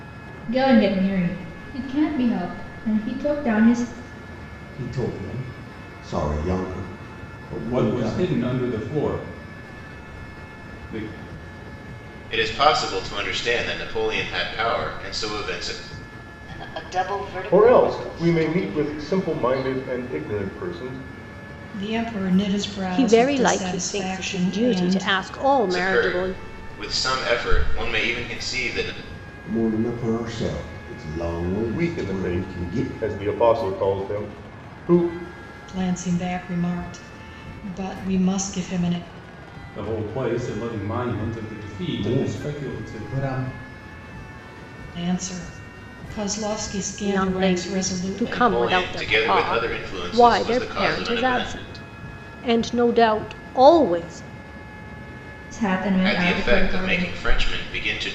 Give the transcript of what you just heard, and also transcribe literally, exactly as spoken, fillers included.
Go and get married. It can't be helped. And he took down his... He told them. Sorry, younger. But what was hidden under the floor? The... It is possible to understand that Napoleon had power, and so evince it. A double vertical... Or else, we may meet with simple-minded and ignorant persons. The emperor knit his brows. He very likely thinks it duty to ask all marriageable... With some effort, one may even conceive that... More than enough for ourselves. It's a long way. Weak in the faith, can get, as the apostle calls them, who... Glancing back, remarked, but we must give him an... The whole place a living monument of the defeat and the speculative... But um... Answer. Kozlovsky scanned the ranks resolutely. To come without their pa, why their parent is absent. And no doubt, always... Had the effect of making Frenchmen begin to